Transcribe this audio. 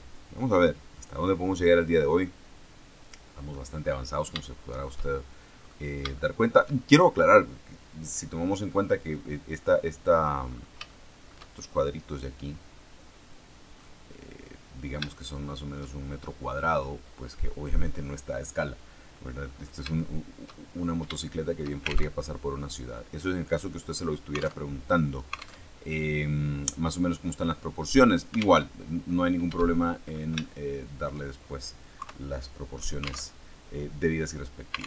Vamos a ver hasta dónde podemos llegar el día de hoy. Estamos bastante avanzados, como se podrá usted dar cuenta. Quiero aclarar, si tomamos en cuenta que estos cuadritos de aquí, digamos que son más o menos 1 metro cuadrado, pues que obviamente no está a escala, ¿verdad? Esto es una motocicleta que bien podría pasar por una ciudad. Eso es en caso que usted se lo estuviera preguntando. Más o menos cómo están las proporciones. Igual, no hay ningún problema en darle después las proporciones debidas y respectivas.